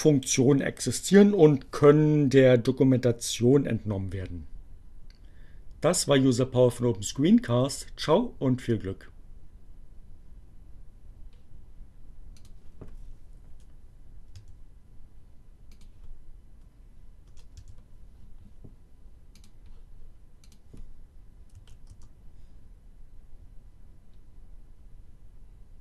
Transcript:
Funktionen existieren und können der Dokumentation entnommen werden. Das war User Power von Open Screencast. Ciao und viel Glück.